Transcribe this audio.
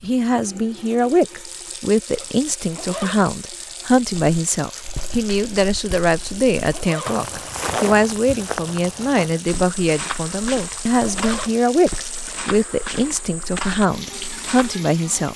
He has been here a week, with the instinct of a hound, hunting by himself. He knew that I should arrive today at 10 o'clock. He was waiting for me at 9 at the Barrière de Fontainebleau. He has been here a week, with the instinct of a hound, hunting by himself.